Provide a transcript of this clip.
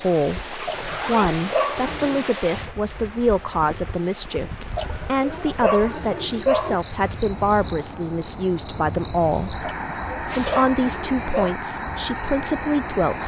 4. 1. That Elizabeth was the real cause of the mischief, and the other that she herself had been barbarously misused by them all. And on these 2 points she principally dwelt